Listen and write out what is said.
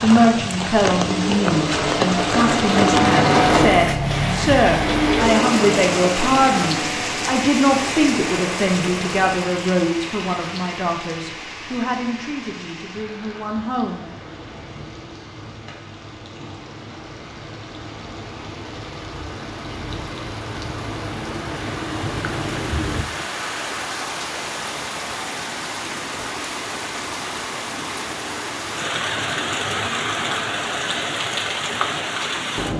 The merchant fell on his knees, and clasping his hand, said, "Sir, I humbly beg your pardon. I did not think it would offend you to gather a rose for one of my daughters, who had entreated me to bring her one home."